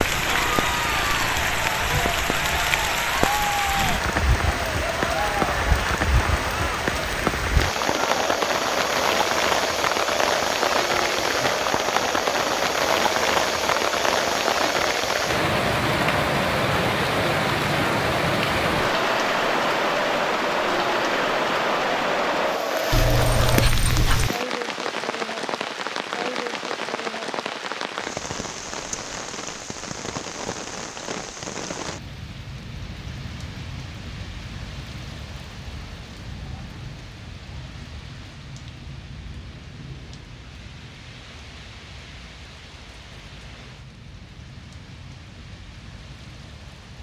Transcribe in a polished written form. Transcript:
(no speech)